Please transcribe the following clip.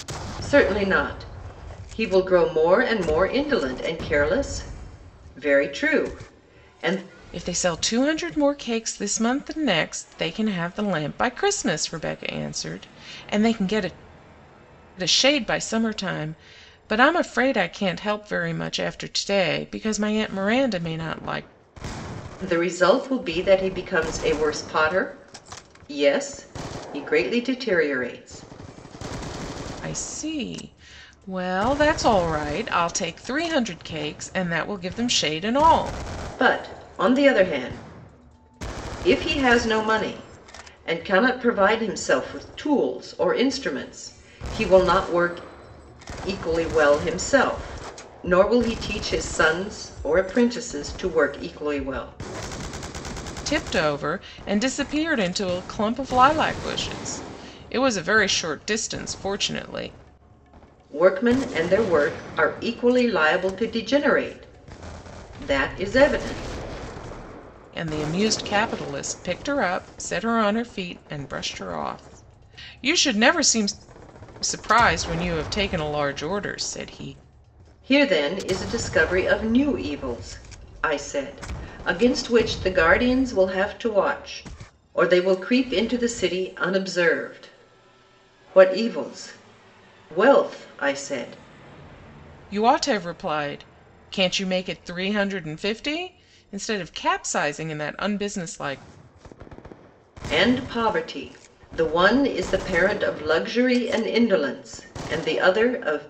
Certainly not. He will grow more and more indolent and careless. Very true. And if they sell 200 more cakes this month and next, they can have the lamp by Christmas, Rebecca answered. And they can get a shade by summertime. But I'm afraid I can't help very much after today, because my Aunt Miranda may not like it. The result will be that he becomes a worse potter? Yes, he greatly deteriorates. I see. Well, that's all right. I'll take 300 cakes, and that will give them shade and all. But, on the other hand, if he has no money, and cannot provide himself with tools or instruments, he will not work equally well himself, nor will he teach his sons or apprentices to work equally well. Tipped over and disappeared into a clump of lilac bushes. It was a very short distance, fortunately. Workmen and their work are equally liable to degenerate. That is evident. And the amused capitalist picked her up, set her on her feet, and brushed her off. You should never seem surprised when you have taken a large order, said he. Here then is a discovery of new evils, I said, against which the guardians will have to watch, or they will creep into the city unobserved. What evils? Wealth, I said. You ought to have replied, can't you make it 350? Instead of capsizing in that unbusinesslike. And poverty. The one is the parent of luxury and indolence, and the other of